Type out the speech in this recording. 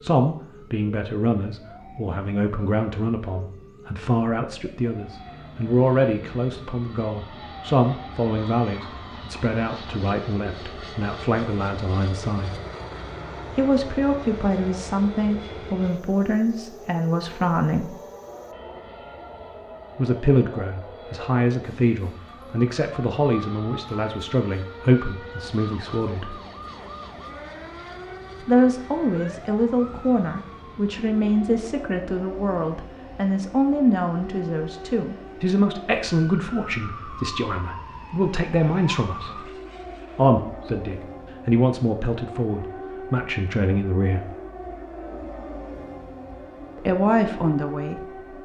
Some, being better runners, or having open ground to run upon, had far outstripped the others, and were already close upon the goal. Some, following valleys, had spread out to right and left, and outflanked the lads on either side. He was preoccupied with something of importance and was frowning. It was a pillared grove, as high as a cathedral, and except for the hollies among which the lads were struggling, open and smoothly swarded. There is always a little corner which remains a secret to the world and is only known to those two. It is a most excellent good fortune, this Joanna. It will take their minds from us. On, said Dick, and he once more pelted forward, Machen trailing in the rear. A wife on the way,